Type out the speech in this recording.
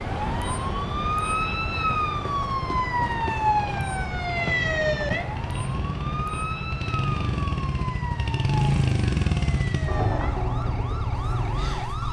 (no speech)